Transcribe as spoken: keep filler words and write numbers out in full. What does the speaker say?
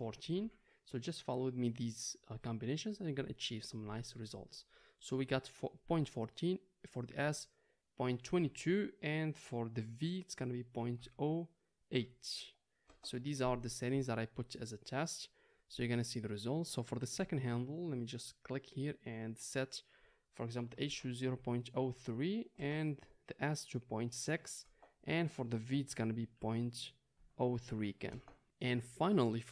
fourteen. So just follow with me these uh, combinations and you're going to achieve some nice results. So we got zero point one four for the S, zero point two two, and for the V it's going to be zero point zero eight. So these are the settings that I put as a test. So you're going to see the results. So for the second handle, let me just click here and set, for example, the H to zero point zero three and the S to zero point six, and for the V it's going to be zero point zero three again. And finally,